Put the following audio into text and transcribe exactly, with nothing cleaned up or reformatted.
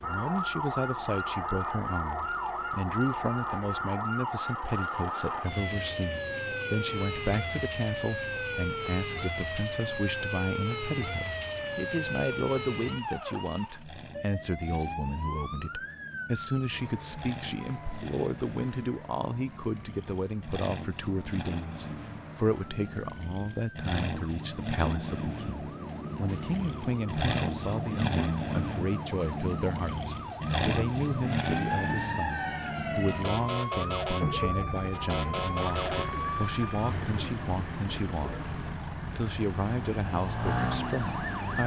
The moment she was out of sight, she broke her almond, and drew from it the most magnificent petticoats that ever were seen. Then she went back to the castle and asked if the princess wished to buy any petticoats. "It is my lord the wind that you want," answered the old woman who opened it. As soon as she could speak, she implored the wind to do all he could to get the wedding put off for two or three days, for it would take her all that time to reach the palace of the king. When the king and queen and princess saw the young man, a great joy filled their hearts, for they knew him for the eldest son, who had long ago been enchanted by a giant and lost it. Though she walked and she walked and she walked, till she arrived at a house built of straw.